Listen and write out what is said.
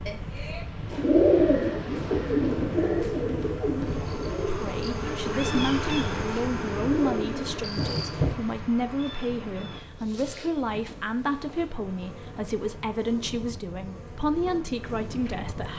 Pray should this mountain girl loan her own money to strangers who might never repay her, and risk her life and that of her pony, as it was evident she was doing? Upon the antique writing desk that